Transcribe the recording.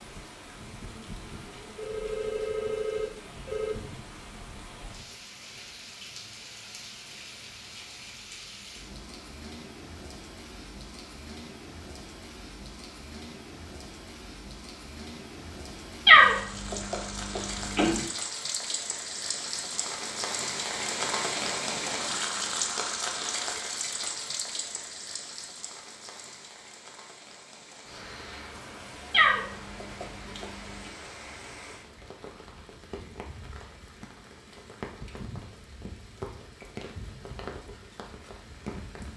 (no speech)